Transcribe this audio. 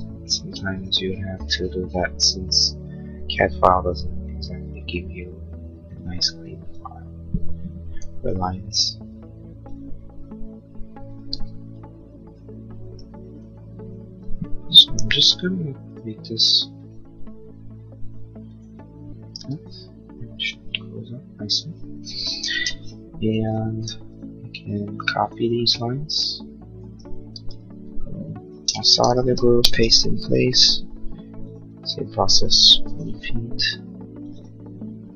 sometimes you have to do that since CAD file doesn't exactly give you a nice clean file for lines. So I'm just gonna make this close up nicely, and I can copy these lines outside of the group, paste in place, save process 20 feet.